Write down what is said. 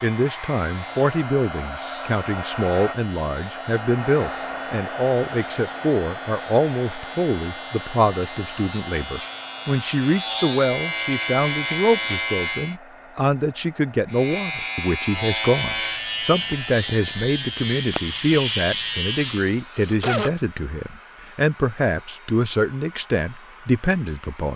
In this time, 40 buildings, counting small and large, have been built, and all except 4 are almost wholly the product of student labor. When she reached the well, she found that the rope was broken and that she could get no water. Witchy has gone, something that has made the community feel that, in a degree, it is indebted to him, and perhaps, to a certain extent, dependent upon